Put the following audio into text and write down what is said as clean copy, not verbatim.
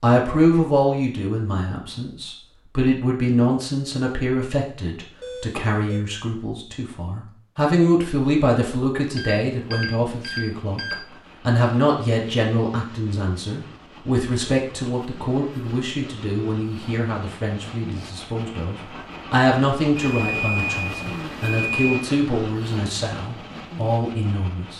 I approve of all you do in my absence, but it would be nonsense and appear affected to carry your scruples too far. Having wrote fully by the felucca today that went off at 3 o'clock, and have not yet General Acton's answer, with respect to what the court would wish you to do when you hear how the French fleet is disposed of, I have nothing to write by a treaty, and have killed 2 boars and a sow, all enormous.